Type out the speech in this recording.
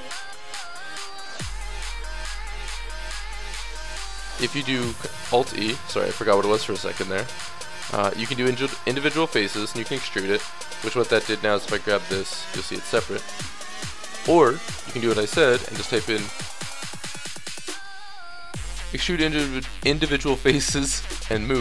If you do Alt-E, sorry, I forgot what it was for a second there, you can do individual faces and you can extrude it, which what that did now is if I grab this, you'll see it's separate. Or you can do what I said and just type in extrude individual faces and move.